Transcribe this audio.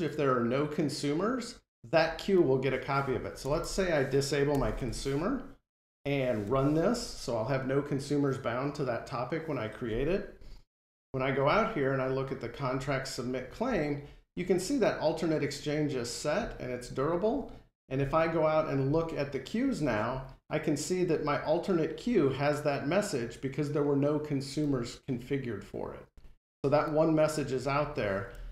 if there are no consumers, that queue will get a copy of it. So let's say I disable my consumer and run this. So I'll have no consumers bound to that topic when I create it. When I go out here and I look at the contract submit claim, you can see that alternate exchange is set and it's durable. And if I go out and look at the queues now, I can see that my alternate queue has that message because there were no consumers configured for it. So that one message is out there.